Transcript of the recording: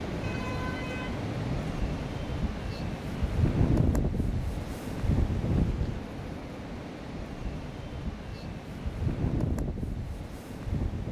(no speech)